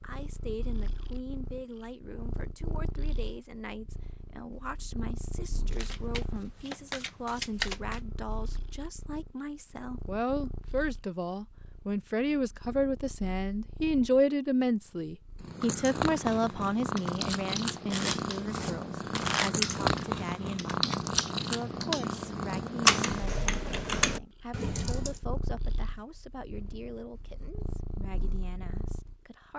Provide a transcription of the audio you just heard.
I stayed in the queen big light room for 2 or 3 days and nights and watched my sisters grow from pieces of cloth into rag dolls just like myself. Well, first of all, when Freddie was covered with the sand, he enjoyed it immensely. He took Marcella upon his knee and ran his fingers through her curls as he talked to Daddy and Mommy. So of course, Raggedy Ann let him feel everything. "Have you told the folks up at the house about your dear little kittens?" Raggedy Ann asked.